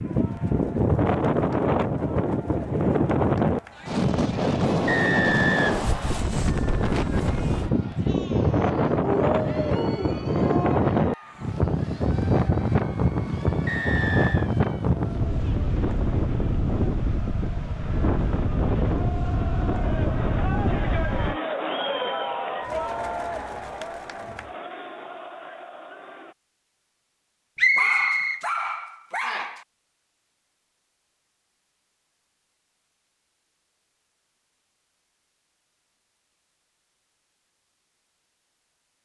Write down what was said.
(no speech)